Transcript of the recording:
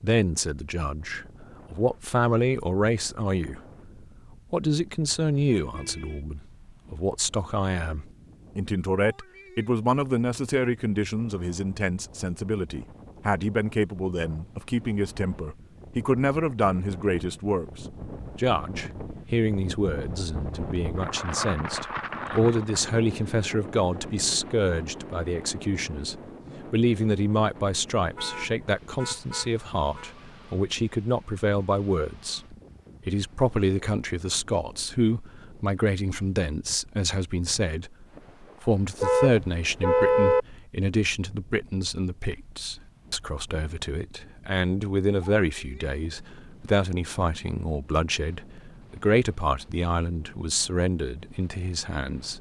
"Then," said the judge, "of what family or race are you?" "What does it concern you?" answered Alban. "Of what stock I am." In Tintoret, it was one of the necessary conditions of his intense sensibility. Had he been capable then of keeping his temper, he could never have done his greatest works. Judge, hearing these words, and being much incensed, ordered this holy confessor of God to be scourged by the executioners, believing that he might by stripes shake that constancy of heart on which he could not prevail by words. It is properly the country of the Scots, who, migrating from thence, as has been said, formed the third nation in Britain, in addition to the Britons and the Picts, crossed over to it, and within a very few days, without any fighting or bloodshed, the greater part of the island was surrendered into his hands.